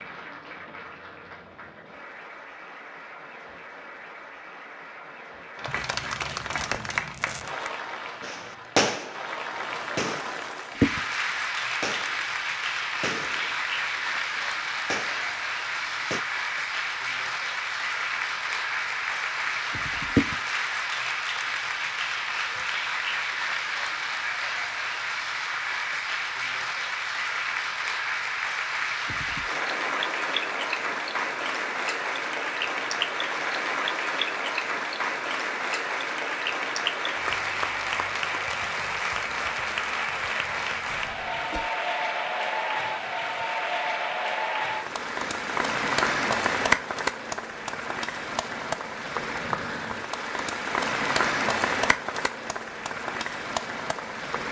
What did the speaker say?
(no speech)